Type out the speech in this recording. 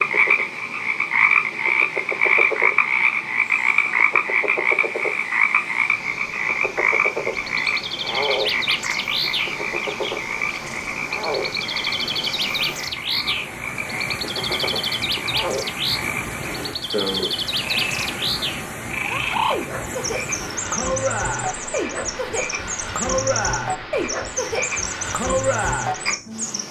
(no speech)